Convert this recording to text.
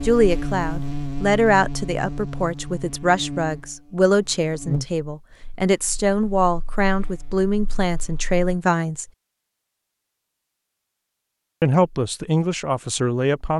Julia Cloud led her out to the upper porch with its rush rugs, willow chairs and table, and its stone wall crowned with blooming plants and trailing vines. And helpless, the English officer lay upon